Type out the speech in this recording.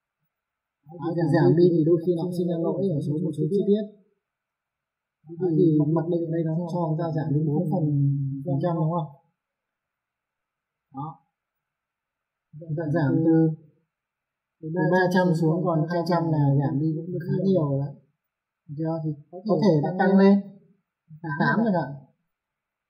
Giảm đi thì đôi khi nó sinh ra lỗi ở một số chi tiết. Thì mặc định ở đây nó cho chúng ta giảm đến 4% đúng không? Đó. Chúng ta giảm từ 300 xuống còn 200 là giảm đi cũng khá nhiều rồi đấy. Thì có thể đã tăng lên 8 rồi ạ.